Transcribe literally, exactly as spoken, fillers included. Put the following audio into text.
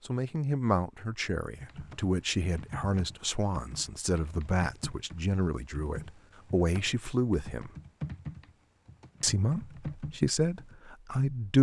so making him mount her chariot, to which she had harnessed swans instead of the bats which generally drew it. Away she flew with him. "Simon," she said, "I do